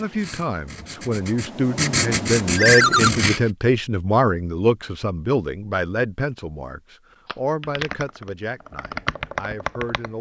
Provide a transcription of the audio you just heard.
A few times, when a new student has been led into the temptation of marring the looks of some building by lead pencil marks or by the cuts of a jackknife, I have heard an